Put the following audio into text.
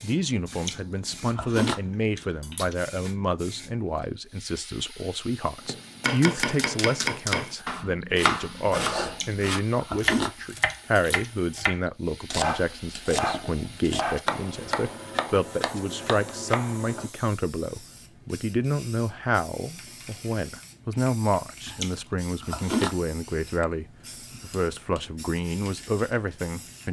These uniforms had been spun for them and made for them by their own mothers and wives and sisters or sweethearts. Youth takes less account than age of artists, and they did not wish to retreat. Harry, who had seen that look upon Jackson's face when he gave back Winchester, felt that he would strike some mighty counterblow, but he did not know how or when. It was now March, and the spring was making headway in the Great Valley. The first flush of green was over everything, and